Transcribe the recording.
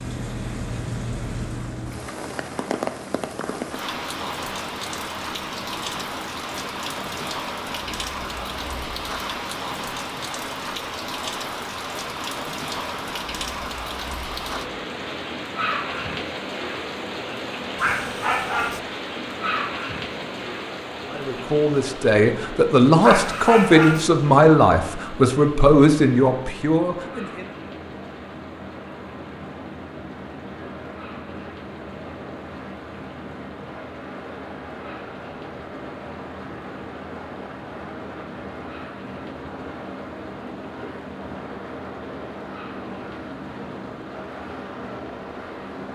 This day that the last confidence of my life was reposed in your pure and